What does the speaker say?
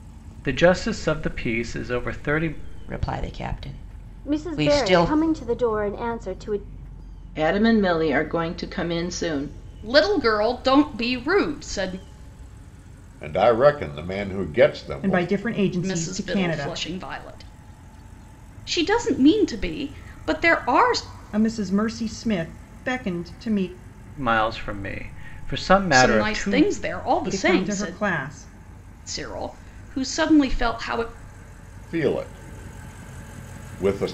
The justice of the peace is over 30... replied the captain. Mrs. Barrett coming to the door in answer to it. Adam and Millie are going to come in soon. Little girl, don't be rude, said... And I reckon the man who gets them... And by different agencies Mrs. to Biddle, Canada. Flushing violet. She doesn't mean to be, but there are... A Mrs. Mercy Smith beckoned to meet... miles from me. For some matter of nice things there, all the same, to her class. Cyril, who suddenly felt how it... Feel it. With the